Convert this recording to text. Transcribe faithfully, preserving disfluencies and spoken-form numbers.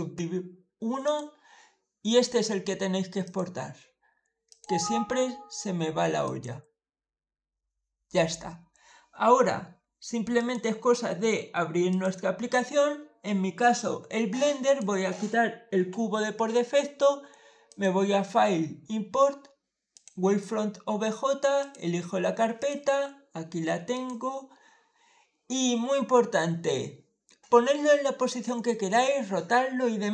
uno y este es el que tenéis que exportar, que siempre se me va la olla. Ya está. Ahora simplemente es cosa de abrir nuestra aplicación. En mi caso el Blender, voy a quitar el cubo de por defecto, me voy a File, Import, Wavefront O B J, elijo la carpeta, aquí la tengo y muy importante, ponedlo en la posición que queráis, rotarlo y demás.